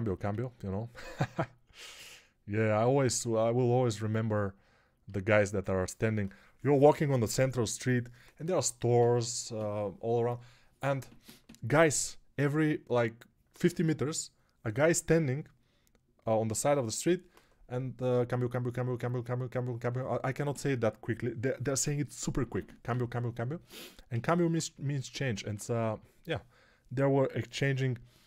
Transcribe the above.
Cambio, you know. Yeah, I will always remember the guys that are standing. You're walking on the central street and there are stores all around, and guys, every like 50 meters a guy standing on the side of the street, and cambio. I cannot say it that quickly. They're saying it super quick. Cambio. And cambio means change. And yeah, they were exchanging